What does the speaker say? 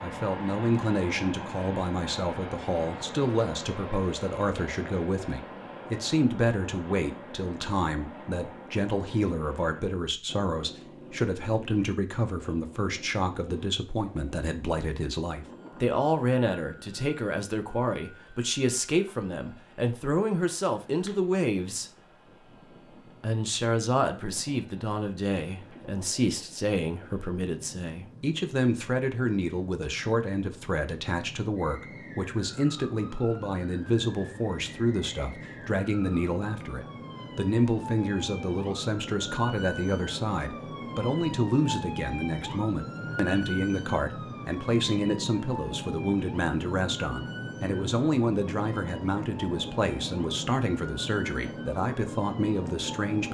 I felt no inclination to call by myself at the hall, still less to propose that Arthur should go with me. It seemed better to wait till time, that gentle healer of our bitterest sorrows, should have helped him to recover from the first shock of the disappointment that had blighted his life. They all ran at her to take her as their quarry, but she escaped from them, and throwing herself into the waves, and Scheherazade perceived the dawn of day, and ceased saying her permitted say. Each of them threaded her needle with a short end of thread attached to the work, which was instantly pulled by an invisible force through the stuff, dragging the needle after it. The nimble fingers of the little sempstress caught it at the other side, but only to lose it again the next moment, and emptying the cart, and placing in it some pillows for the wounded man to rest on. And it was only when the driver had mounted to his place and was starting for the surgery that I bethought me of the strange